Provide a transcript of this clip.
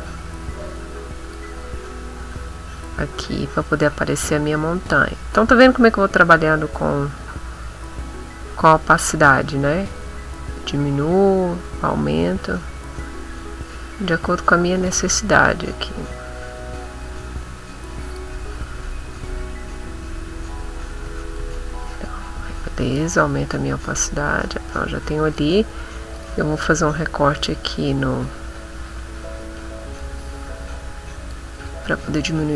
aqui para poder aparecer a minha montanha. Então tá vendo como é que eu vou trabalhando com a opacidade, né? Diminuo, aumento, de acordo com a minha necessidade aqui. Beleza, aumenta a minha opacidade. Então, já tenho ali. Eu vou fazer um recorte aqui para poder diminuir